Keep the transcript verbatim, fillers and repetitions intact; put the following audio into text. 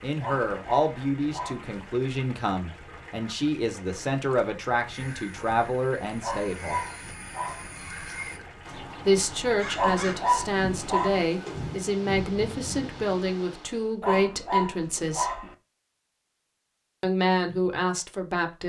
In her, all beauties to conclusion come, and she is the center of attraction to traveler and stay-at-home. This church, as it stands today, is a magnificent building with two great entrances. A young man who asked for baptism